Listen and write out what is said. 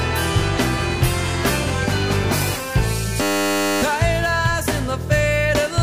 (no speech)